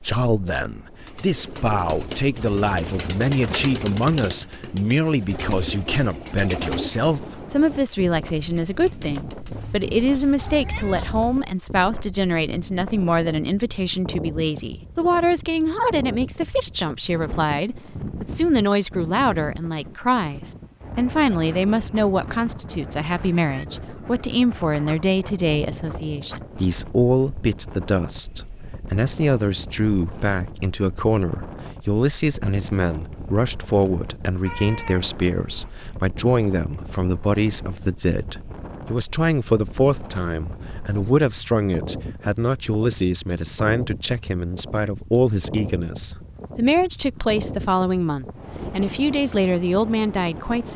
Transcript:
Shall then this bow take the life of many a chief among us merely because you cannot bend it yourself? Some of this relaxation is a good thing, but it is a mistake to let home and spouse degenerate into nothing more than an invitation to be lazy. "The water is getting hot and it makes the fish jump," she replied, but soon the noise grew louder and like cries. And finally, they must know what constitutes a happy marriage, what to aim for in their day-to-day association. These all bit the dust, and as the others drew back into a corner, Ulysses and his men rushed forward and regained their spears by drawing them from the bodies of the dead. He was trying for the 4th time, and would have strung it had not Ulysses made a sign to check him in spite of all his eagerness. The marriage took place the following month, and a few days later the old man died quite